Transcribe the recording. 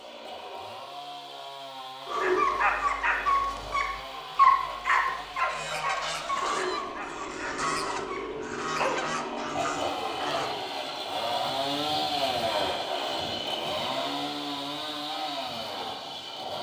(no speech)